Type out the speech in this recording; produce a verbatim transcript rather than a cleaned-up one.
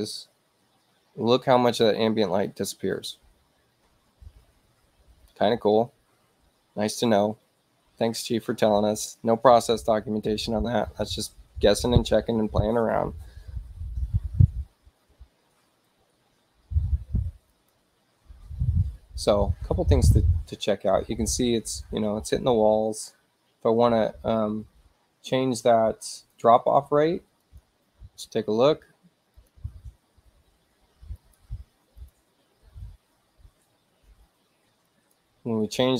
look how much of that ambient light disappears. Kind of cool. Nice to know. Thanks, Chief, for telling us. No process documentation on that. That's just guessing and checking and playing around. So a couple things to, to check out. You can see it's, you know, it's hitting the walls. If I want to um, change that drop-off rate, let's take a look. When we change